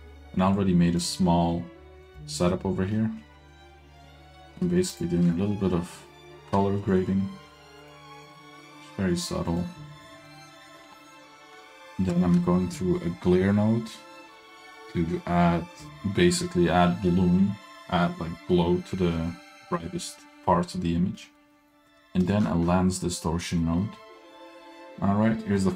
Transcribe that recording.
and I already made a small setup over here. I'm basically doing a little bit of color grading. It's very subtle. And then I'm going through a glare node to add bloom, add like glow to the brightest parts of the image. And then a lens distortion node. Alright, here's the